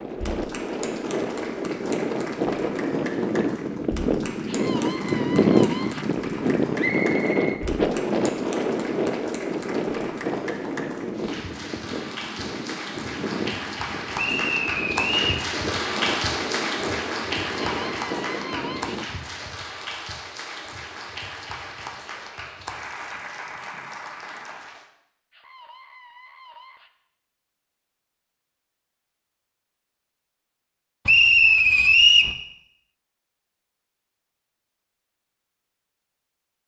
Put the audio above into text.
(no speech)